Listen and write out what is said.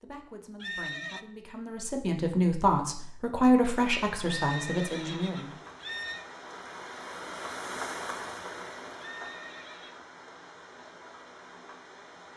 The backwoodsman's brain, having become the recipient of new thoughts, required a fresh exercise of its engineering.